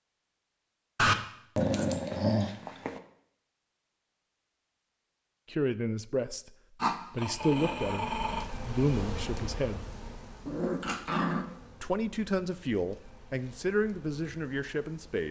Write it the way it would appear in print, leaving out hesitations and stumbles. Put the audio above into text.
Curate in his breast, but he still looked at her. Blooming shook his head. 22 tons of fuel, and considering the position of your ship in space,